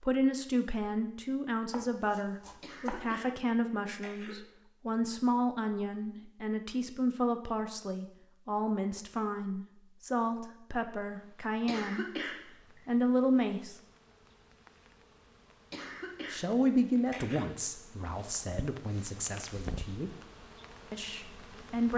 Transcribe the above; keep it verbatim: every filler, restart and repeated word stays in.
Put in a stew pan two ounces of butter with half a can of mushrooms, one small onion, and a teaspoonful of parsley, all minced fine, salt, pepper, cayenne, and a little mace. "Shall we begin at once?" Ralph said when success was achieved. And